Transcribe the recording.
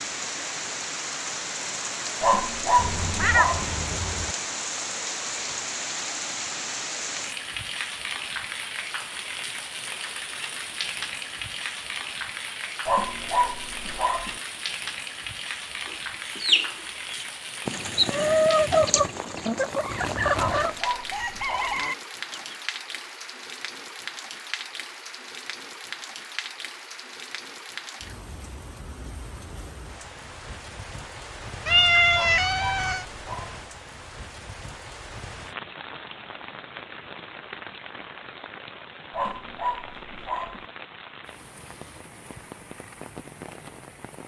(no speech)